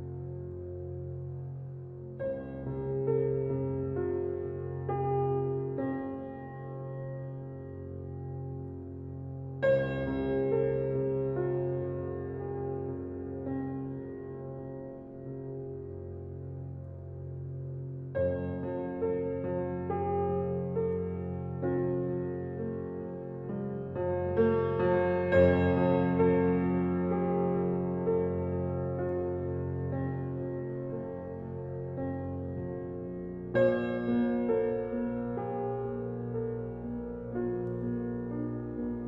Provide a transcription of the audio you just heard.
(no speech)